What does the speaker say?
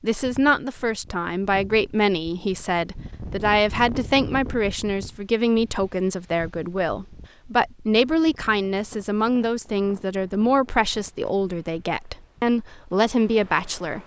"This is not the first time, by a great many," he said, "that I have had to thank my parishioners for giving me tokens of their goodwill. But neighbourly kindness is among those things that are the more precious the older they get. A man, let him be a bachelor,